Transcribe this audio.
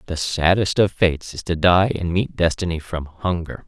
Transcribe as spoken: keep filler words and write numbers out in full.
The saddest of fates is to die and meet destiny from hunger.